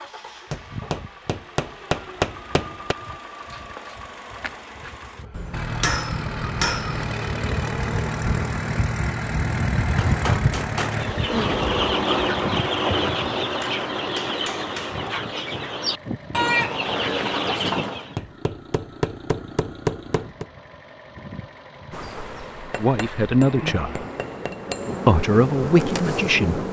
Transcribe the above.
Wife had another child, daughter of a wicked magician.